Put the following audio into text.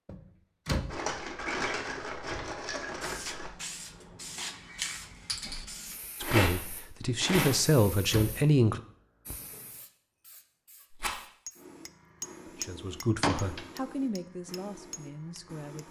That if she herself had shown any inclination was good for her. How can you make this last plane square with